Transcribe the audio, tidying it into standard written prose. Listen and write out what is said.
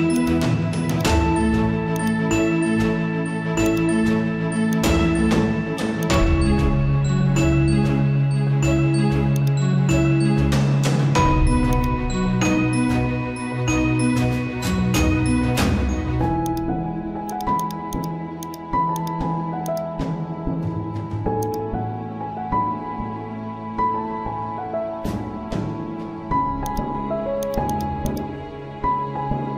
(no speech)